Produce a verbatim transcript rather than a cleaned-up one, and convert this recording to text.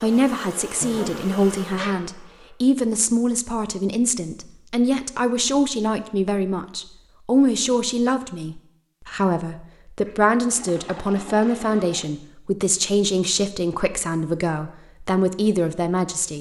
I never had succeeded in holding her hand, even the smallest part of an instant, and yet I was sure she liked me very much, almost sure she loved me. However, that Brandon stood upon a firmer foundation with this changing, shifting quicksand of a girl than with either of their majesty.